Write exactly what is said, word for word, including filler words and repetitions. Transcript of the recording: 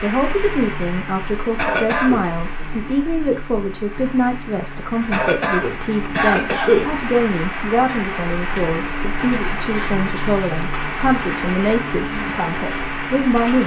They halted at evening after a course of thirty miles, and eagerly looked forward to a good night's rest to compensate for the fatigue of the day. Patagonia, without understanding the cause, could see that the two planes were quarrelling, pamphlet and the natives of the Pampas. "Where's Marlene?"